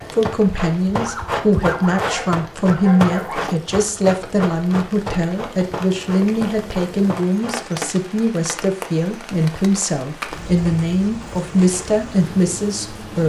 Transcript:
For companions who had not shrunk from him yet, had just left the London hotel at which Linley had taken rooms for Sydney Westerfield and himself, in the name of Mr. and Mrs.